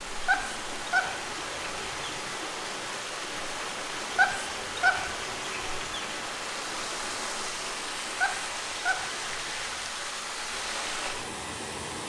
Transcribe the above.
(no speech)